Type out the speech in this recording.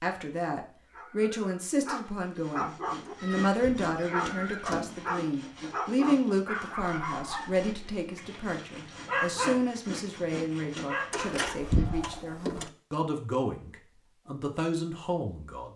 After that, Rachel insisted upon going, and the mother and daughter returned across the green, leaving Luke at the farmhouse, ready to take his departure as soon as Mrs. Ray and Rachel should have safely reached their home. God of going, and the 1,000 home God.